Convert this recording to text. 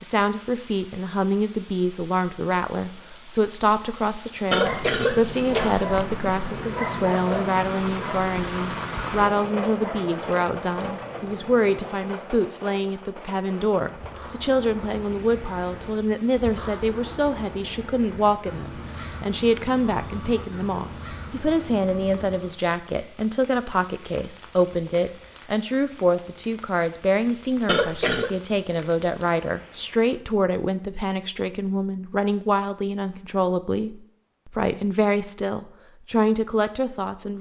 The sound of her feet and the humming of the bees alarmed the rattler, so it stopped across the trail, lifting its head above the grasses of the swale and rattling inquiringly, rattled until the bees were outdone. He was worried to find his boots laying at the cabin door. The children playing on the woodpile told him that Mither said they were so heavy she couldn't walk in them, and she had come back and taken them off. He put his hand in the inside of his jacket and took out a pocket case, opened it, and drew forth the 2 cards bearing the finger impressions he had taken of Odette Rider. Straight toward it went the panic-stricken woman, running wildly and uncontrollably, bright and very still, trying to collect her thoughts and